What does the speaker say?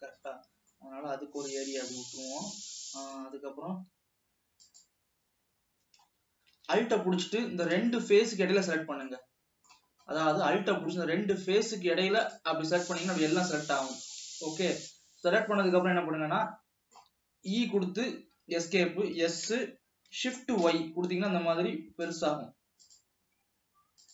கரெக்டாக. அதனால் அதுக்கு ஒரு ஏரியா அது விட்டுருவோம். அதுக்கப்புறம் அல்ட்டை பிடிச்சிட்டு இந்த 2 ஃபேஸுக்கு இடையில செலக்ட் பண்ணுங்க. அதாவது அல்ட்டை பிடிச்சி இந்த 2 ஃபேஸுக்கு இடையில அப்படி செலக்ட் பண்ணீங்கன்னா அப்படி எல்லாம் செலக்ட் ஆகும். ஓகே, செலக்ட் பண்ணதுக்கப்புறம் என்ன பண்ணுங்கன்னா இ கொடுத்து எஸ்கேப்பு, எஸ் ஷிஃப்ட் ஒய் கொடுத்தீங்கன்னா இந்த மாதிரி பெருசாகும்.